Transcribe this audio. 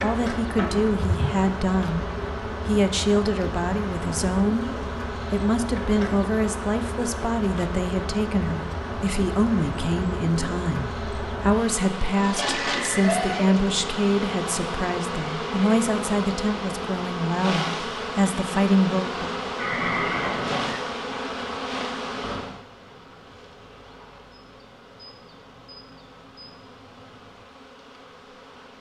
All that he could do, he had done. He had shielded her body with his own. It must have been over his lifeless body that they had taken her, if he only came in time. Hours had passed since the ambuscade had surprised them. The noise outside the tent was growing louder as the fighting broke.